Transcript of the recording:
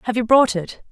Have you brought it?